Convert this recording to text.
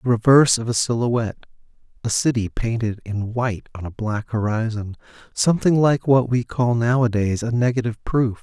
Reverse of a silhouette. A city painted in white on a black horizon. Something like what we call nowadays a negative proof.